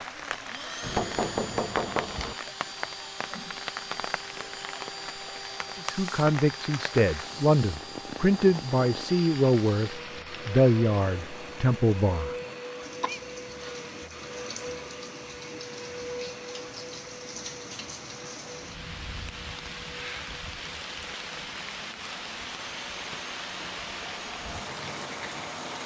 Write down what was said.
Two Convicts Instead, London. Printed by C. Roworth, Bellyard, Temple Bar.